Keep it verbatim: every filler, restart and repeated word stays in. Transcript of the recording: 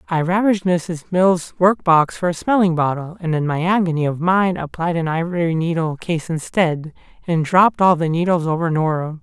I ravaged Missus Mill's workbox for a smelling bottle, and in my agony of mind applied an ivory needle case instead, and dropped all the needles over Nora.